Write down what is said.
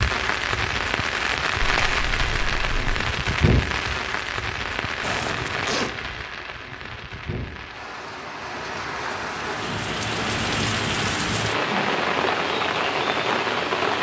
(no speech)